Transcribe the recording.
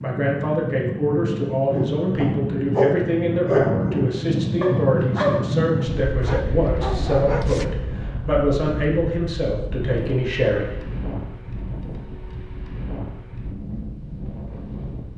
My grandfather gave orders to all his own people to do everything in their power to assist the authorities in a search that was at once set on foot, but was unable himself to take any share in it.